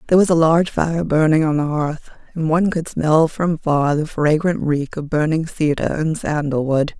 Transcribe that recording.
There was a large fire burning on the hearth, and one could smell from far the fragrant reek of burning cedar and sandalwood.